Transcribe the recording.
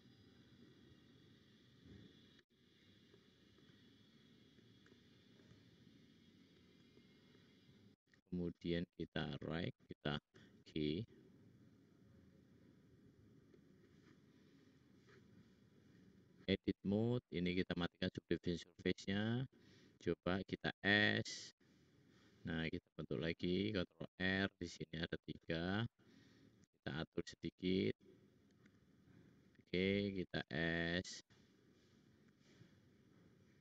Kemudian kita right, kita G. Edit mode, ini kita matikan subdivision surface-nya. Coba kita S. Nah, kita bentuk lagi, Ctrl R, di sini ada 3. Kita atur sedikit. Oke, kita S.